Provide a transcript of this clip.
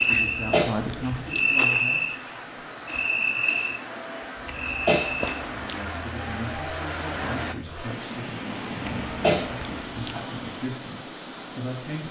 So